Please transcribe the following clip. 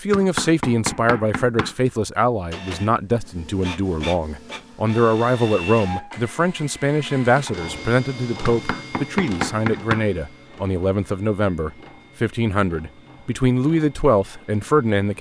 feeling of safety inspired by Frederick's faithless ally was not destined to endure long. On their arrival at Rome, the French and Spanish ambassadors presented to the Pope the treaty signed at Granada on the 11th of November, 1500, between Louis XII and Ferdinand the